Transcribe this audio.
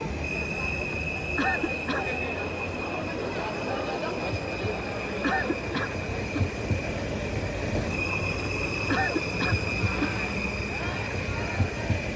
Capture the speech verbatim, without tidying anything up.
(no speech)